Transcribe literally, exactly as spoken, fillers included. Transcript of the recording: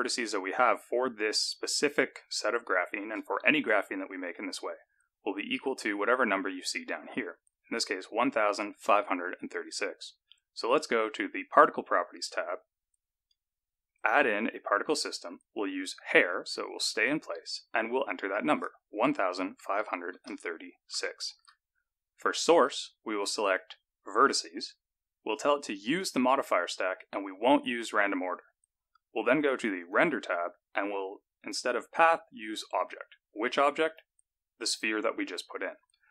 courtesies that we have for this specific set of graphene, and for any graphene that we make in this way, will be equal to whatever number you see down here. In this case, one thousand five hundred thirty-six. So let's go to the Particle Properties tab, add in a particle system. We'll use hair, so it will stay in place, and we'll enter that number, one thousand five hundred thirty-six. For source, we will select vertices. We'll tell it to use the modifier stack, and we won't use random order. We'll then go to the Render tab, and we'll, instead of path, use object. Which object? The sphere that we just put in.